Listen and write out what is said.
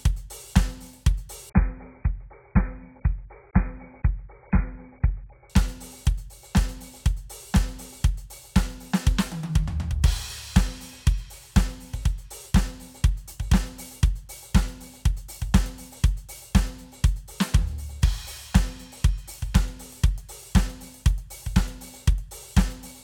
(no speech)